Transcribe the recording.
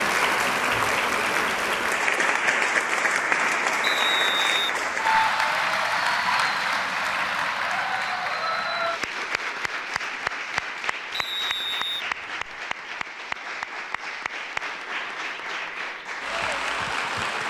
(no speech)